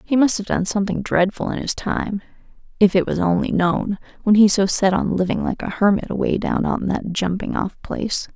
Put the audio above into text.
He must have done something dreadful in his time, if it was only known, when he's so set on living like a hermit away down on that jumping-off place.